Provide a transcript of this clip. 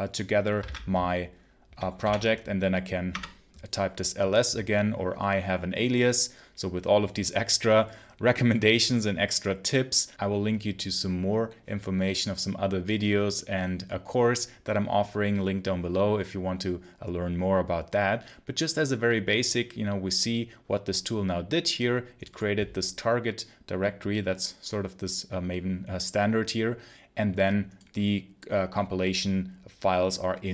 together my project, and then I can type this ls again, or I have an alias. So with all of these extra recommendations and extra tips, I will link you to some more information of some other videos and a course that I'm offering, link down below if you want to learn more about that. But just as a very basic, we see what this tool now did here. It created this target directory that's sort of this Maven standard here, and then the compilation files are in